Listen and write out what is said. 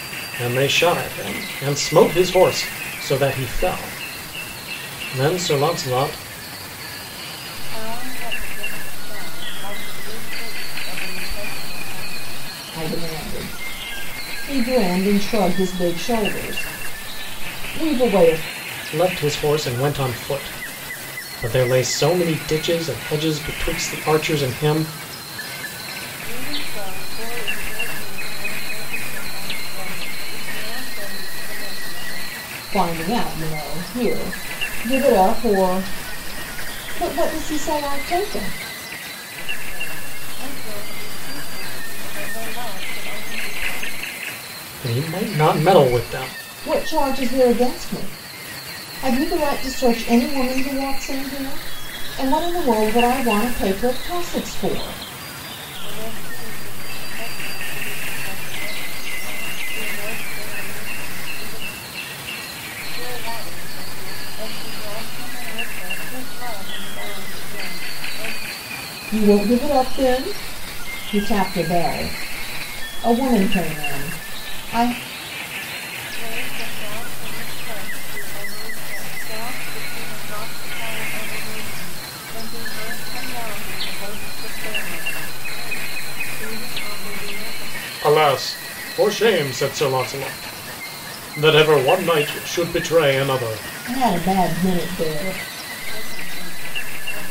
And they shot at him, and smote his horse, so that he fell. Then Sir Launcelot I demanded. He grinned and shrugged his big shoulders. Move away. Left his horse and went on foot. But there lay so many ditches and hedges betwixt the archers and him. Finding out, here. Give it up, or... But what does he say I've taken? And he might not meddle with them. What charge is there against me? Have you the right to search any woman who walks in here? And what in the world would I want a paper of cassocks for? You won't give it up, then? He tapped a bell. A woman came in. Alas, for shame, said Sir Launcelot, that ever one knight should betray another. I had a bad minute there.